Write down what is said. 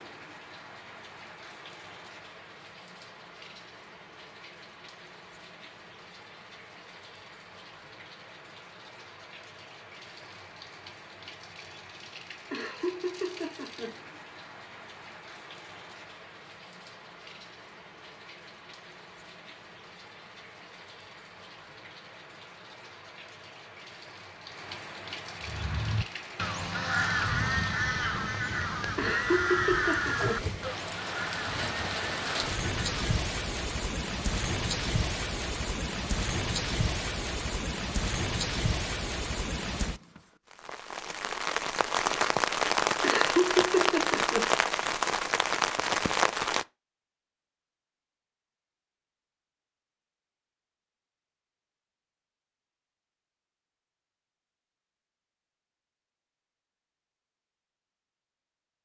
(no speech)